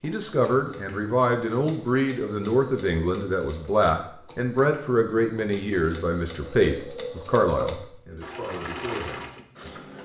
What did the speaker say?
He discovered and revived an old breed of the north of England that was black, and bred for a great many years by Mr. Pape, of Carlisle, and his father before him.